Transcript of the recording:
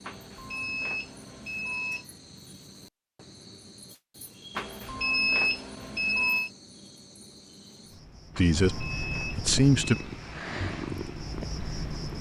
Jesus, it seems to...